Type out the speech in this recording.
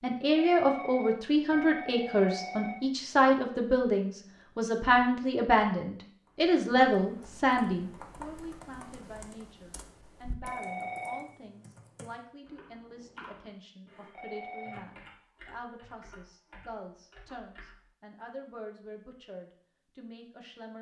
An area of over 300 acres on each side of the buildings was apparently abandoned. It is level, sandy, poorly planted by nature, and barren of all things likely to enlist the attention of predatory man. Albatrosses, gulls, terns, and other birds were butchered to make a Schlemmer